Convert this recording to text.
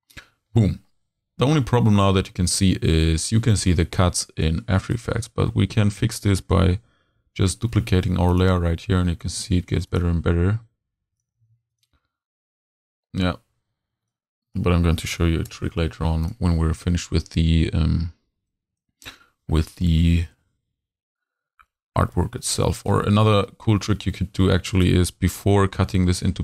Boom. The only problem now that you can see is you can see the cuts in After Effects, but we can fix this by just duplicating our layer right here, and you can see it gets better and better. Yeah, but I'm going to show you a trick later on when we're finished with the artwork itself. Or another cool trick you could do actually is, before cutting this into